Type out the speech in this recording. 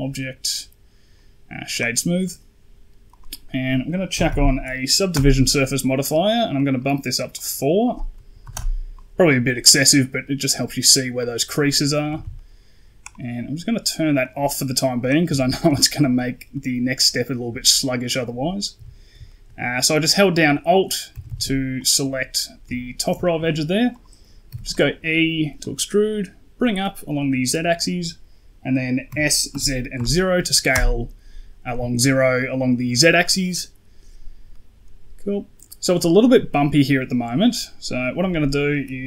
object, shade smooth. And I'm going to chuck on a subdivision surface modifier, and I'm going to bump this up to 4. Probably a bit excessive, but it just helps you see where those creases are. And I'm just going to turn that off for the time being, because I know it's going to make the next step a little bit sluggish otherwise. So I just held down Alt to select the top row of edges there. Just go E to extrude, bring up along the Z axes, and then S, Z, and 0 to scale along 0 along the Z axes. Cool. So it's a little bit bumpy here at the moment. So what I'm going to do